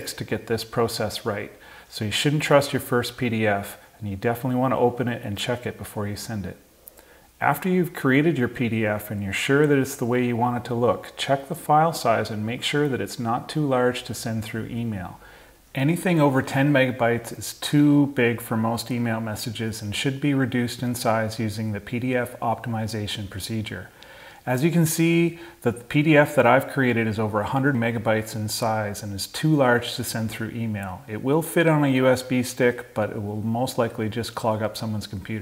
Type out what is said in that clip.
to get this process right. So you shouldn't trust your first PDF, and you definitely want to open it and check it before you send it. After you've created your PDF and you're sure that it's the way you want it to look, check the file size and make sure that it's not too large to send through email. Anything over 10 megabytes is too big for most email messages and should be reduced in size using the PDF optimization procedure. As you can see, the PDF that I've created is over 100 megabytes in size and is too large to send through email. It will fit on a USB stick, but it will most likely just clog up someone's computer.